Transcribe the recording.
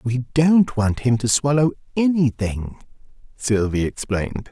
We don't want him to swallow anything, Sylvie explained.